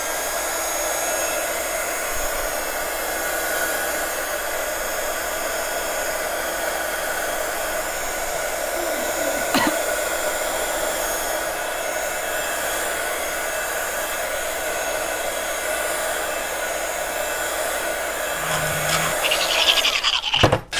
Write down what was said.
(no speech)